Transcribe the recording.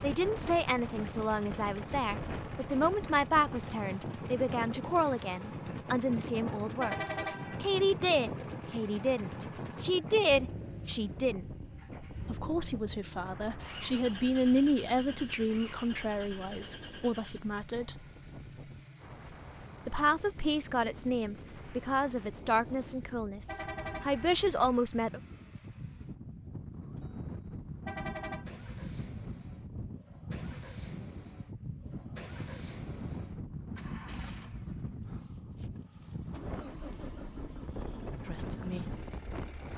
They didn't say anything so long as I was there, but the moment my back was turned, they began to quarrel again, and in the same old words. Katy did. Katy didn't. She did. She didn't. Of course he was her father. She had been a ninny ever to dream contrariwise, or that it mattered. The path of peace got its name because of its darkness and coolness. How bushes almost met. Trusted me.